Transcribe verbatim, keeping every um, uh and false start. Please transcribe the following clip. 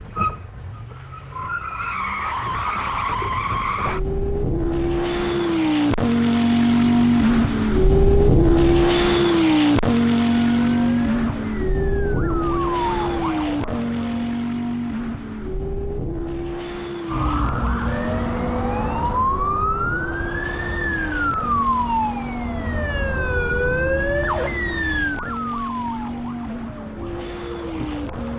(no speech)